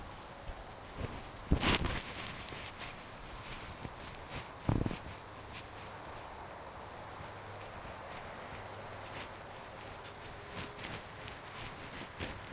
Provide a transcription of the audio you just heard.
(no speech)